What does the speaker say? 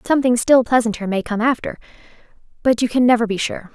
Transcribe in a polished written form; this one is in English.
Something still pleasanter may come after, but you can never be sure.